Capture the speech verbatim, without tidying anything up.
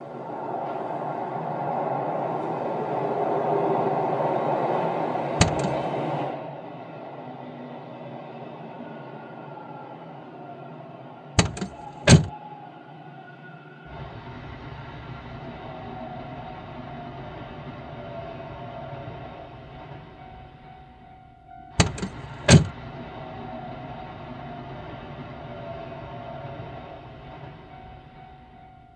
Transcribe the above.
(no speech)